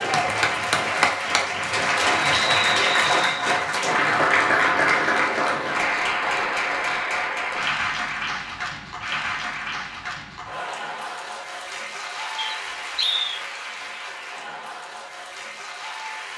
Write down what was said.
(no speech)